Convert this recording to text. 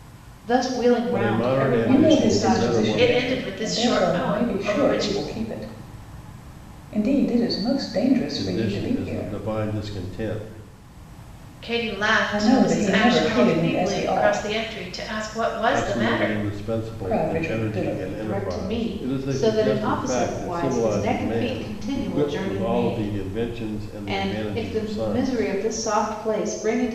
thus wheeling round to everyone on two sides. It ended with this sharp mowing over which people keep it. Indeed, it is most dangerous for you to be here. Divine discontent. Katie laughed till Mrs. Ashe called feebly across the entry to ask what was the matter. Directed me, so that an officer wise his neck and feet continual journey made. And if the misery of this soft place bring